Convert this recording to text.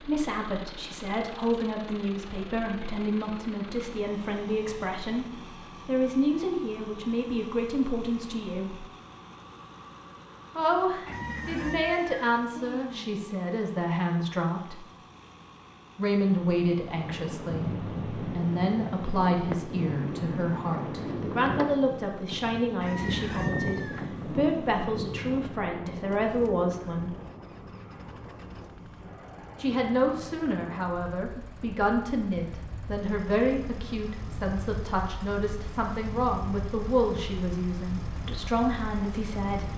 "Miss Abbot," she said, holding out the newspaper, and pretending not to notice the unfriendly expression, "there is news in here which may be of great importance to you." "Oh, it mayn't answer," she said, as their hands dropped. Raymond waited anxiously, and then applied his ear to her heart. The grandmother looked up with shining eyes as she commented, "Bert Bethel's a true friend, if there ever was one." She had no sooner, however, begun to knit than her very acute sense of touch noticed something wrong with the wool she was using. "What a strong hand," he said.